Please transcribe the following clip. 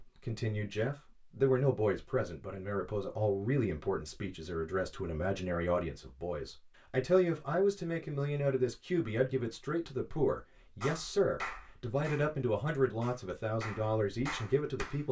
continued Jeff. There were no boys present, but in Mariposa all really important speeches are addressed to an imaginary audience of boys. I tell you, if I was to make $1 million out of this QB, I'd give it straight to the poor. Yes, sir. Divide it up into 100 lots of $1,000 each and give it to the people